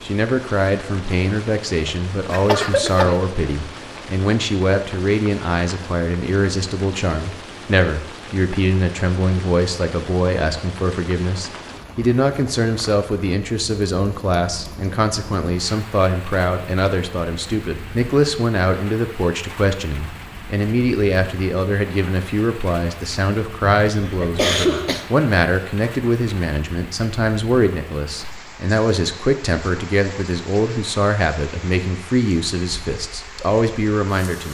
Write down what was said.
She never cried from pain or vexation, but always from sorrow or pity. And when she wept, her radiant eyes acquired an irresistible charm. "Never," he repeated in a trembling voice like a boy asking for forgiveness. He did not concern himself with the interests of his own class, and consequently some thought him proud and others thought him stupid. Nicholas went out into the porch to question him, and immediately after the elder had given a few replies, the sound of cries and blows was heard. One matter connected with his management sometimes worried Nicholas, and that was his quick temper together with his old hussar habit of making free use of his fists. To always be a reminder to me.